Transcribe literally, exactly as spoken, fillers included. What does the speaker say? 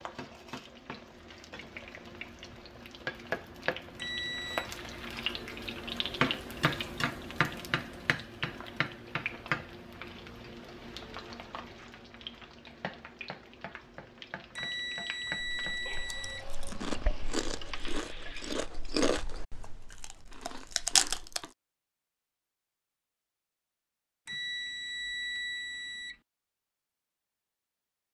(no speech)